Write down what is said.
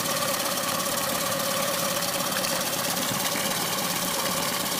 (no speech)